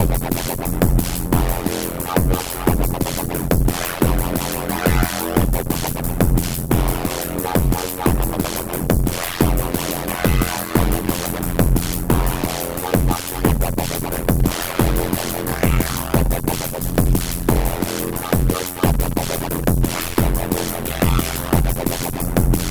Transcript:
(no speech)